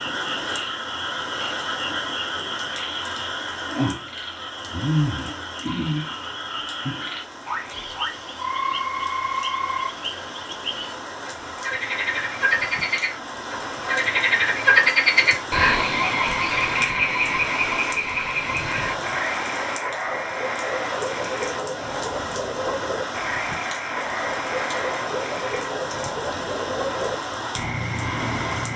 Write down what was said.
(no speech)